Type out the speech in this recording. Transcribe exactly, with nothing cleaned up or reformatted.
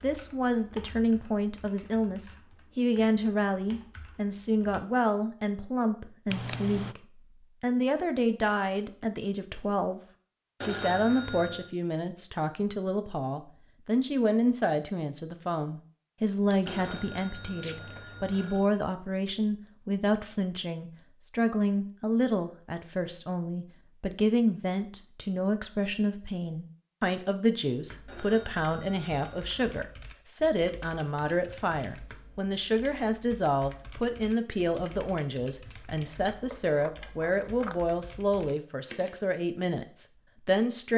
This was the turning point of his illness. He began to rally, and soon got well and plump and sleek, and the other day died at the age of twelve. She sat on the porch a few minutes talking to little Paul, then she went inside to answer the phone. His leg had to be amputated, but he bore the operation without flinching, struggling a little at first only, but giving vent to no expression of pain. A pint of the juice, put a pound and a half of sugar. Set it on a moderate fire. When the sugar has dissolved, put in the peel of the oranges and set the syrup where it will boil slowly for six or eight minutes. Then strain